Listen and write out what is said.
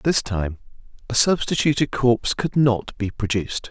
This time, a substituted corpse could not be produced.